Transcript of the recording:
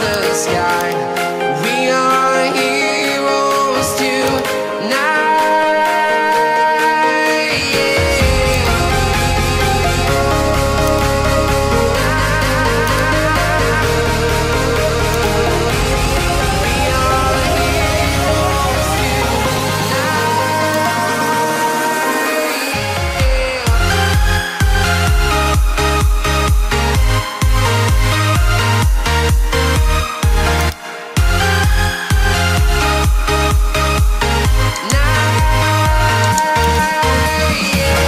the sky. We are heroes tonight.